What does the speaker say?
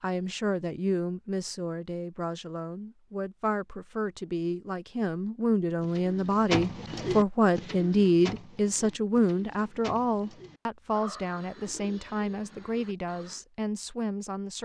I am sure that you, Monsieur de Bragelonne, would far prefer to be, like him, wounded only in the body. For what, indeed, is such a wound after all? That falls down at the same time as the gravy does, and swims on the surface.